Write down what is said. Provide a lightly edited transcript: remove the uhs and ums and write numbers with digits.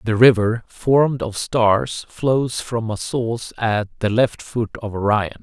The river, formed of stars, flows from a source at the left foot of Orion.